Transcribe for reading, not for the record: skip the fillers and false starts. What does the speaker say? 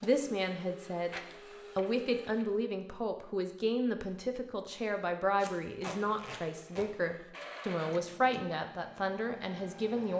This man had said, "A wicked, unbelieving pope who has gained the pontifical chair by bribery is not Christ's vicar." Cosimo was frightened at that thunder and has given the